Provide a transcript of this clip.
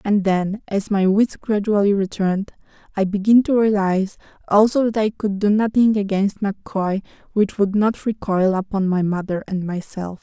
And then, as my wits gradually returned, I began to realize also that I could do nothing against McCoy which would not recoil upon my mother and myself.